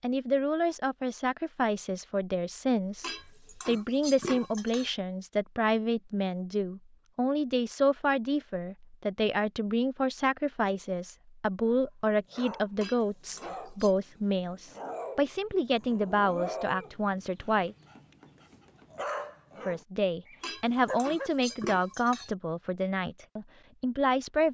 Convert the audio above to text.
And if the rulers offer sacrifices for their sins, they bring the same oblations that private men do, only they so far differ that they are to bring for sacrifices a bull or a kid of the goats, both males. By simply getting the bowels to act once or twice first day, and have only to make the dog comfortable for the night, implies